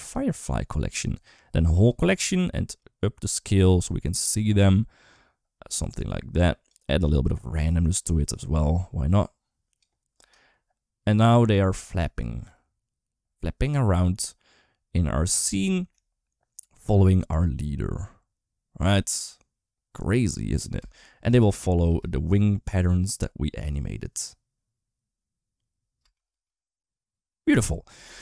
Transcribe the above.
Firefly collection, then whole collection, and up the scale so we can see them, something like that. Add a little bit of randomness to it as well, why not? And now they are flapping around in our scene, following our leader. Right? Crazy, isn't it? And they will follow the wing patterns that we animated. Beautiful.